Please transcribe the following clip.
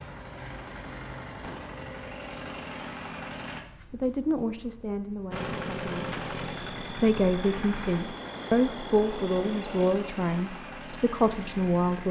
But they did not wish to stand in the way of the company, so they gave their consent. Drove forth with all his royal train to the cottage in the wild wood.